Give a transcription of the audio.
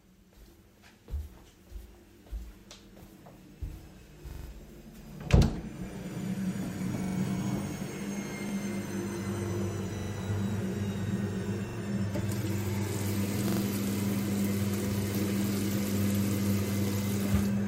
(no speech)